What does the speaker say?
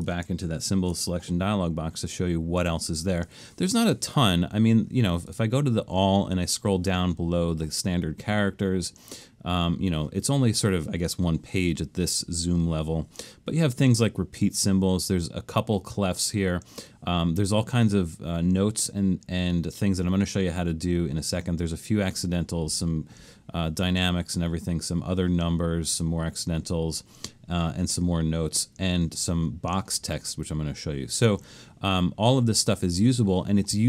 back into that symbol selection dialog box to show you what else is there. There's not a ton. I mean, you know, if I go to the all and I scroll down below the standard characters, you know, it's only sort of, I guess, one page at this zoom level, but you have things like repeat symbols. There's a couple clefs here. There's all kinds of notes and things that I'm going to show you how to do in a second. There's a few accidentals, some dynamics and everything, some other numbers, some more accidentals, and some more notes, and some box text, which I'm going to show you. So all of this stuff is usable, and it's